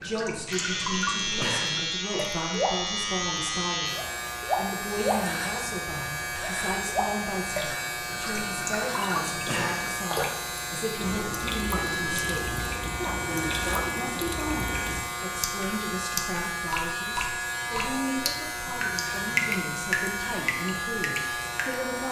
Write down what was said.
Joe stood between two policemen with the rope bound about his father's body, and the boy Henry, also bound, beside his fallen bicycle, turned his bright eyes from side to side, as if he hoped even yet to escape. "That little dog must be gone," exclaimed aristocratic Dodgers, for whom the little party of young fingers had been tight and clear.